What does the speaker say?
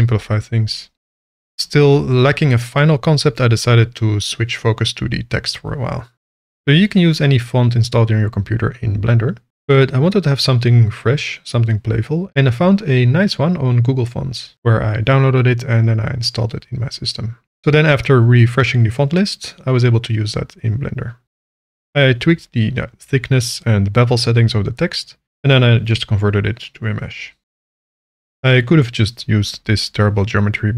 simplify things. Still lacking a final concept, I decided to switch focus to the text for a while. So you can use any font installed on your computer in Blender, but I wanted to have something fresh, something playful, and I found a nice one on Google Fonts, where I downloaded it and then I installed it in my system. So then after refreshing the font list, I was able to use that in Blender. I tweaked the thickness and bevel settings of the text, and then I just converted it to a mesh. I could have just used this terrible geometry,